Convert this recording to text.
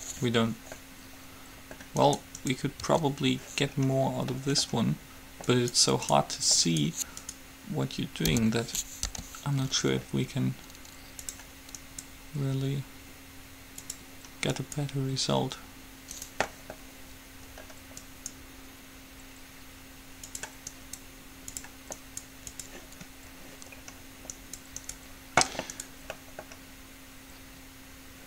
We don't. Well, we could probably get more out of this one, but it's so hard to see what you're doing that I'm not sure if we can really get a better result.